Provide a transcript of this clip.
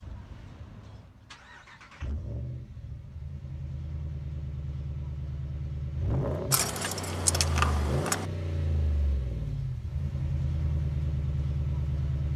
(no speech)